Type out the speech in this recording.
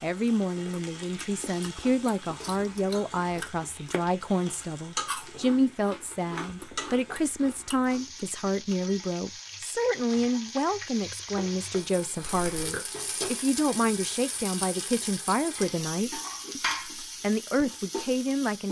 Every morning when the wintry sun peered like a hard yellow eye across the dry corn stubble, Jimmy felt sad. But at Christmas time, his heart nearly broke. "Certainly, and welcome," exclaimed Mr. Joseph heartily, "if you don't mind a shakedown by the kitchen fire for the night." And the earth would cave in like an